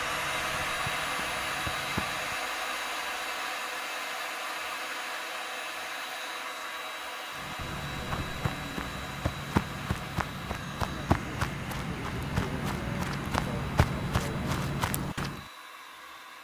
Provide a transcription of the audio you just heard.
(no speech)